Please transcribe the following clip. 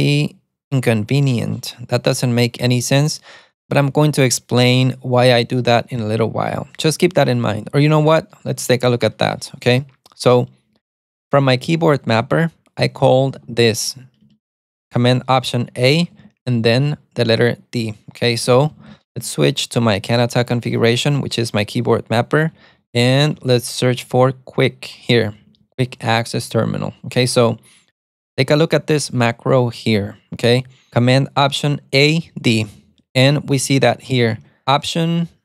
inconvenient. That doesn't make any sense, but I'm going to explain why I do that in a little while. Just keep that in mind. Or you know what? Let's take a look at that, okay? So from my keyboard mapper, I called this Command Option A and then the letter D, okay? So let's switch to my Kanata configuration, which is my keyboard mapper, and let's search for quick here, quick access terminal, okay? So take a look at this macro here, okay? Command Option A, D, and we see that here, Option